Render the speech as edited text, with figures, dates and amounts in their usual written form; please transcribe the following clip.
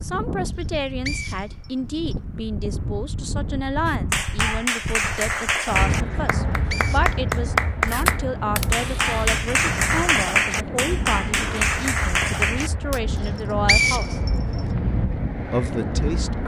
Some Presbyterians had indeed been disposed to such an alliance even before the death of Charles I, but it was not till after the fall of Richard Cromwell that the Holy Party became equal to the restoration of the royal house. Of the taste